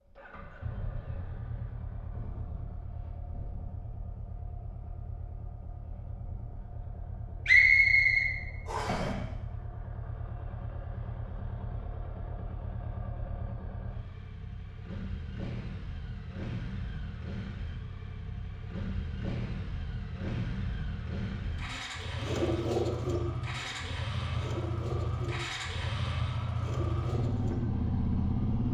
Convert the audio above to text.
(no speech)